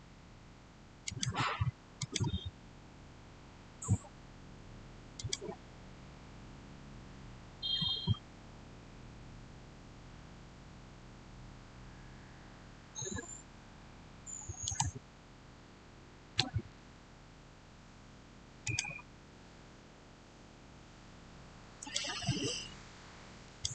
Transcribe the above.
(no speech)